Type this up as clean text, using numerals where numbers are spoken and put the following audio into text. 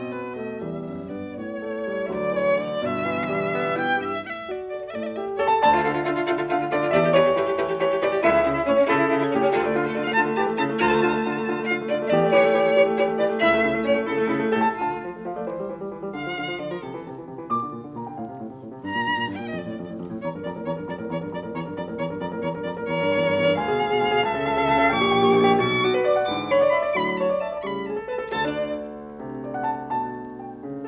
(no speech)